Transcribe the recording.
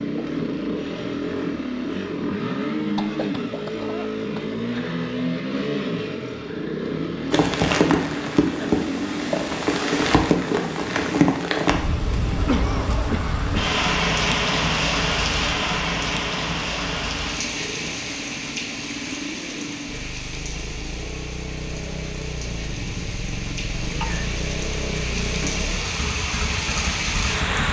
(no speech)